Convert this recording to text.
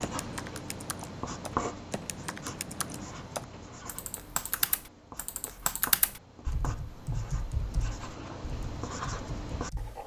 (no speech)